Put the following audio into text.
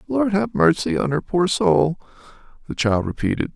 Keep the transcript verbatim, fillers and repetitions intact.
Lord have mercy on her poor soul," the child repeated.